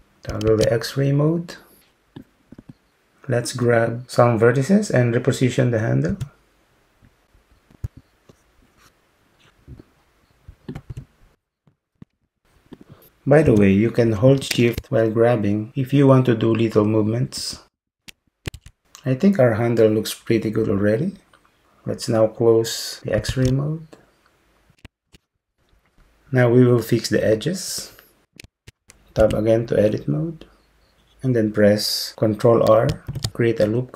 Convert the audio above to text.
Toggle the X-ray mode. Let's grab some vertices and reposition the handle. By the way, you can hold shift while grabbing if you want to do little movements. I think our handle looks pretty good already. Let's now close the X-ray mode. Now we will fix the edges. Tab again to edit mode, and then press Ctrl R, create a loop